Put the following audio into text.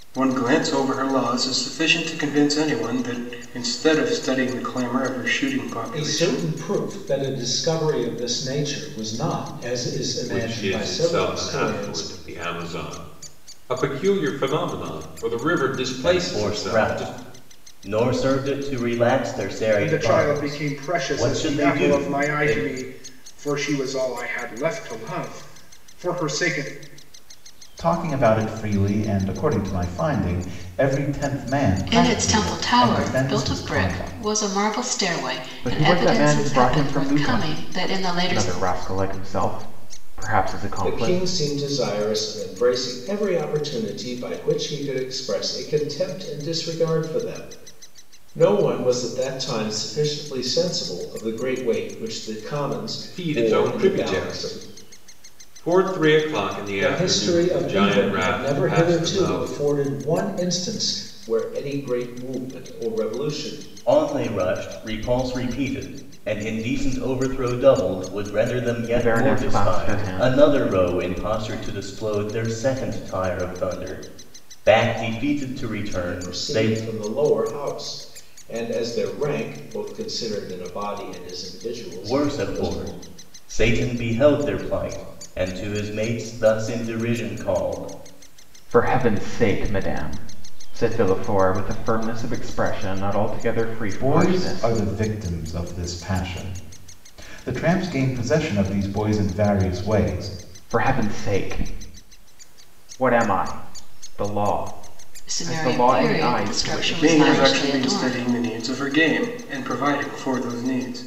One glance over her laws is sufficient to convince anyone that instead of studying the clamor of her shooting population, a certain proof that a discovery of this nature was not, as is imagined by several historians, the Amazon, a peculiar phenomenon where the river displaces itself. Nor served it to relax their serried bonds. The child became precious as the apple of my eye to me, for she was all I had left to love. For her sake, talking about it freely, and according to my finding, every 10th man in its temple tower, built of brick, was a marble stairway, and evidences happened forthcoming that in the later... Another rascal like himself, perhaps his accomplice. The king seemed desirous of embracing every opportunity by which he could express a contempt and disregard for them. No one was at that time sufficiently sensible of the great weight which the Commons feed its own tributaries. Toward 3 o'clock in the afternoon, the history of England had never hitherto afforded one instance where any great movement or revolution. On they rushed, repulse repeated, and indecent overthrow doubled would render them yet more disfine. Another row in posture to explode their second tire of thunder. Back defeated to return, they from the lower house. And as their rank, both considered in a body and as individuals, worse abhorred, Satan beheld their plight, and to his mates thus in derision called. For heaven's sake, madame, said Villefort with a firmness of expression not altogether free from harshness. Boys are the victims of this passion. The tramps gain possession of these boys in various ways. For heaven's sake, what am I? The law. Has the law any eyes? Jane has actually been studying the needs of her game and providing for those needs.